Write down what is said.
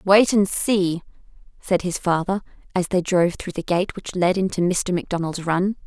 "Wait and see," said his father, as they drove through the gate which led into Mr. McDonald's run.